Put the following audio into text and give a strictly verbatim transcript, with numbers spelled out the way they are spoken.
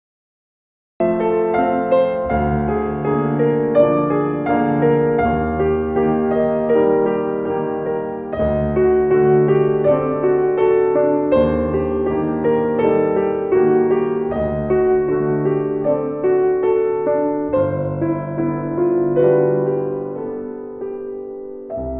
(no speech)